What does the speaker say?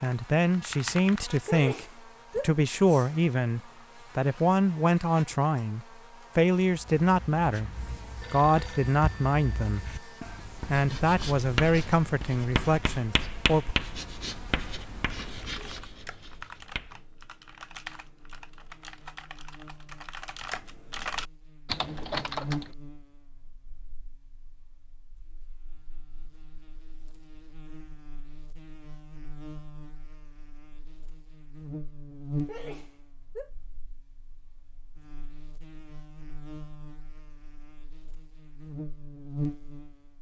And then she seemed to think, to be sure even, that if one went on trying, failures did not matter, God did not mind them. And that was a very comforting reflection for